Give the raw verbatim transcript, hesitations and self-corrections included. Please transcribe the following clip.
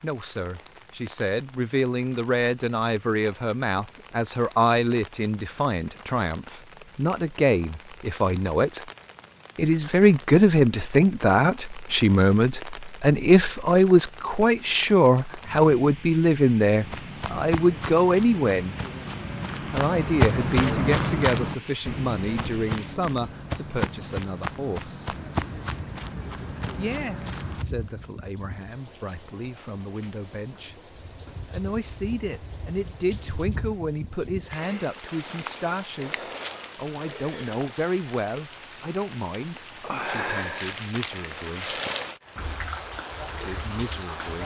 "No, sir," she said, revealing the red and ivory of her mouth as her eye lit in defiant triumph. "Not again, if I know it." "It is very good of him to think that," she murmured. "And if I was quite sure how it would be living there, I would go anywhen." Her idea had been to get together sufficient money during the summer to purchase another horse. "Yes," said little Abraham brightly from the window bench, "and I seed it, and it did twinkle when he put his hand up to his moustaches. Oh, I don't know, very well, I don't mind," she panted miserably. Miserably.